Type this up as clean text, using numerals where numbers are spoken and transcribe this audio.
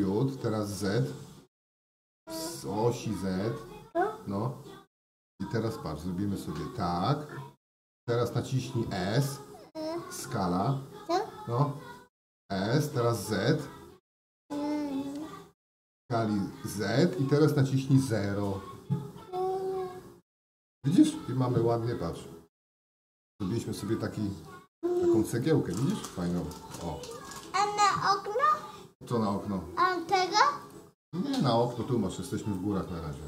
J, teraz Z. Z osi Z. No. I teraz patrz, zrobimy sobie tak. Teraz naciśnij S. Skala. No. S, teraz Z. Skali Z i teraz naciśnij 0. Widzisz? I mamy ładnie, patrz. Zrobiliśmy sobie taką cegiełkę, widzisz? Fajną. O. A na okno? Co na okno? A tego? Nie, na okno tu masz, jesteśmy w górach na razie.